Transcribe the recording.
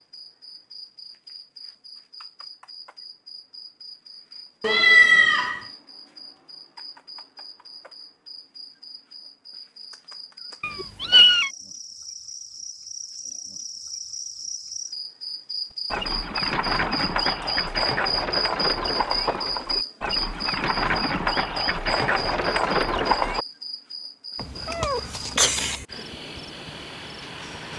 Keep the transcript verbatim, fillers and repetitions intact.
(no speech)